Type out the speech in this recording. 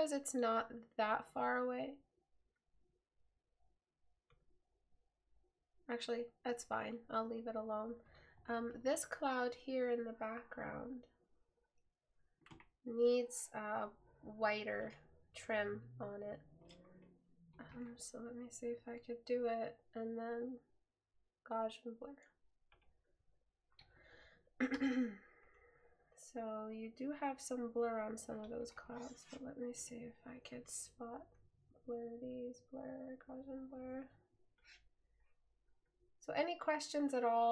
because it's not that far away. Actually, that's fine. I'll leave it alone. This cloud here in the background needs whiter trim on it. So let me see if I could do it and then Gaussian blur. So you do have some blur on some of those clouds, but let me see if I could spot blur these, blur, Gaussian blur. So any questions at all?